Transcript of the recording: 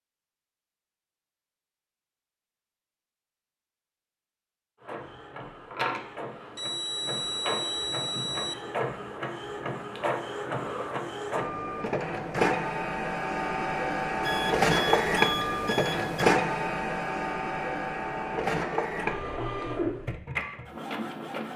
(no speech)